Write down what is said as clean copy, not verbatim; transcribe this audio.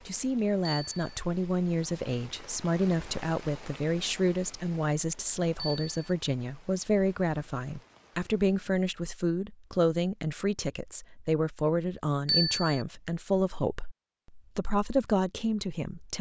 To see mere lads not 21 years of age, smart enough to outwit the very shrewdest and wisest slaveholders of Virginia, was very gratifying. After being furnished with food, clothing, and free tickets, they were forwarded on in triumph and full of hope. The prophet of God came to him,